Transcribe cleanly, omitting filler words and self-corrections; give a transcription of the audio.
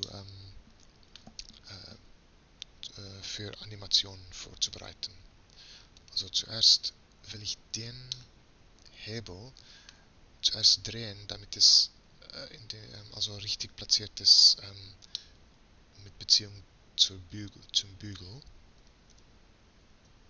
für Animationen vorzubereiten. Also zuerst will ich den Hebel zuerst drehen, damit es also richtig platziert ist mit Beziehung zum Bügel.